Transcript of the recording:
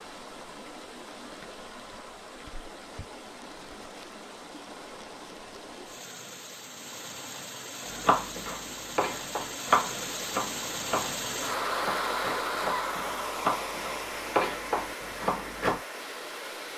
(no speech)